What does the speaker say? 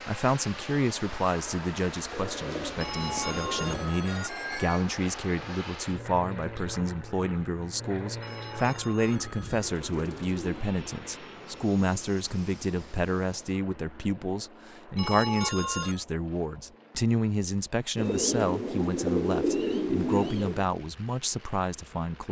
I found some curious replies to the judge's questions respecting the seduction of maidens, gallantries carried a little too far by persons employed in girls' schools, facts relating to confessors who had abused their penitents, schoolmasters convicted of pederasty with their pupils, and guardians who had seduced their wards. Continuing his inspection of the cell, he went to the left, and groping about was much surprised to find clothes